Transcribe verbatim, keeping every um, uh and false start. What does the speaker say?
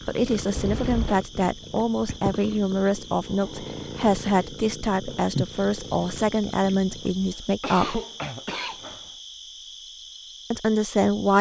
But it is a significant fact that almost every humorist of note has had this type as the first or second element in his makeup. I don't understand why